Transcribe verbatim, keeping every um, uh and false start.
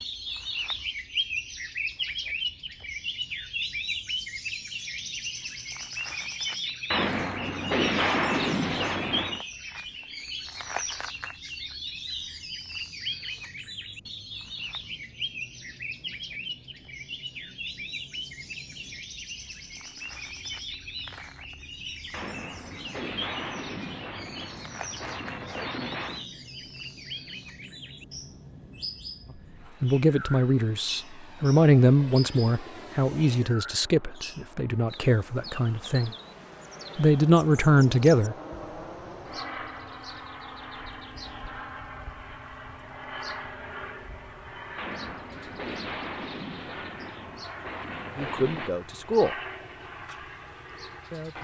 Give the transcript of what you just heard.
And will give it to my readers, reminding them once more how easy it is to skip it if they do not care for that kind of thing. They did not return together. You couldn't go to school.